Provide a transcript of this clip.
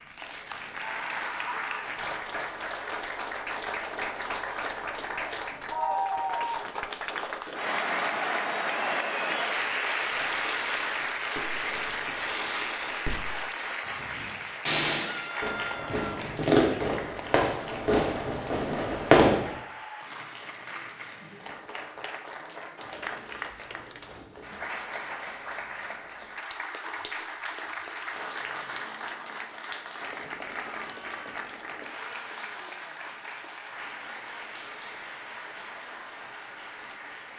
(no speech)